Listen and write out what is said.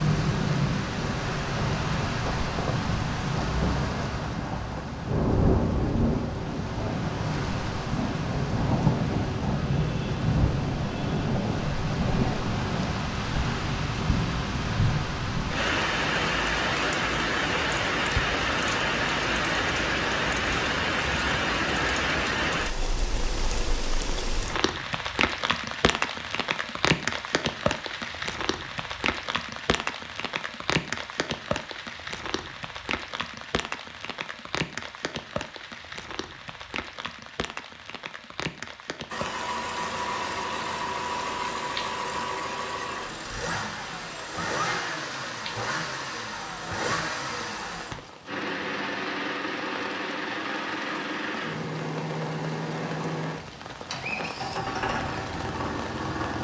(no speech)